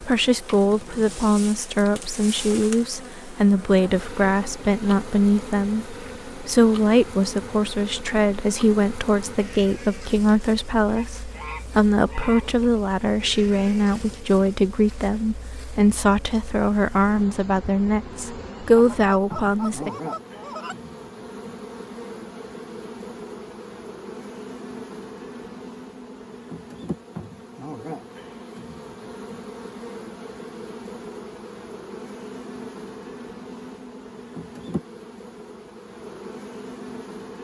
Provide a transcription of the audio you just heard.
Precious gold put upon the stirrups and shoes, and the blade of grass bent not beneath them. So light was the courser's tread as he went towards the gate of King Arthur's palace. On the approach of the latter she ran out with joy to greet them, and sought to throw her arms about their necks. "Go thou upon this